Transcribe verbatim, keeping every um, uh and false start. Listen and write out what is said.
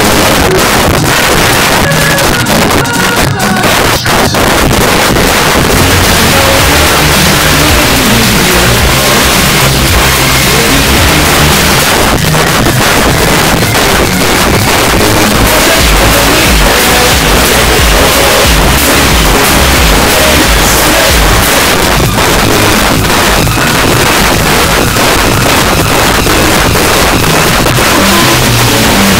(no speech)